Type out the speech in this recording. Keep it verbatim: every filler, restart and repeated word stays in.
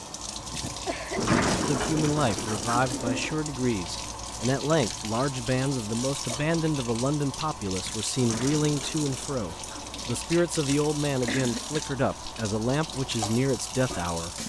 Of human life revived by sure degrees, and at length large bands of the most abandoned of the London populace were seen reeling to and fro. The spirits of the old man again flickered up, as a lamp which is near its death hour